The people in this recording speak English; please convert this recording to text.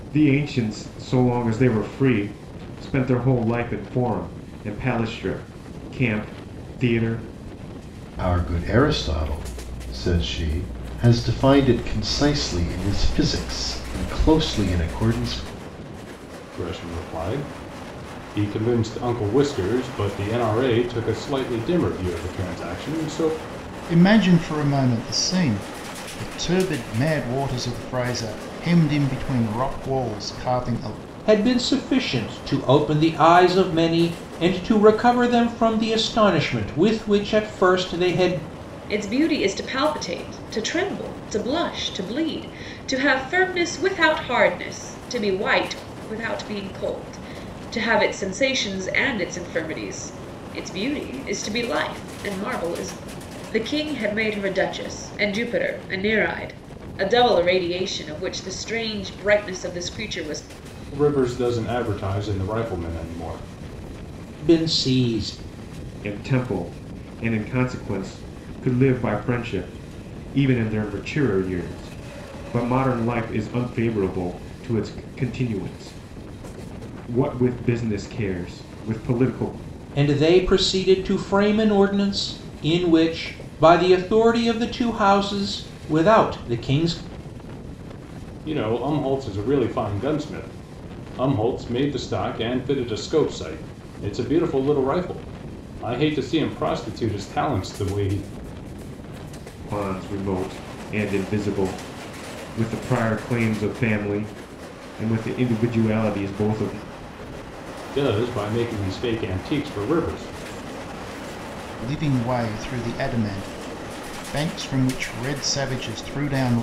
The ancients, so long as they were free, spent their whole life in forum and palestra, camp, theater. Our good Aristotle, says she, has defined it concisely in his Physics and closely in accordance. Gresham replied. He convinced Uncle Whiskers, but the NRA took a slightly dimmer view of the transaction, so... Imagine for a moment the scene. The turbid, mad waters of the Fraser, hemmed in between rock walls, carving a... had been sufficient to open the eyes of many and to recover them from the astonishment with which at first they had... Its beauty is to palpitate, to tremble, to blush, to bleed, to have firmness without hardness, to be white without being cold, to have its sensations and its infirmities. Its beauty is to be life, and marvel is... The king had made her a duchess, and Jupiter a Nereid, a double irradiation of which the strange brightness of this creature was... Rivers doesn't advertise in the Rifleman anymore. Been seized. And Temple, and in consequence, could live by friendship, even in their maturer years. But modern life is unfavorable to its continuance. What with business cares, with political... And they proceeded to frame an ordinance in which, by the authority of the two houses, without the king's... You know, Umholtz is a really fine gunsmith. Umholtz made the stock and fitted a scope sight. It's a beautiful little rifle. I hate to see him prostitute his talents the way he... Bonds remote and invisible, with the prior claims of family, and with the individualities both of them. Does by making these fake antiques for Rivers. Living way through the adamant, banks from which red savages threw down